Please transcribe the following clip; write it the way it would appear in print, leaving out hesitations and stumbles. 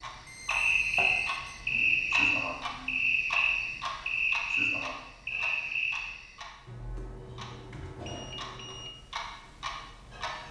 (no speech)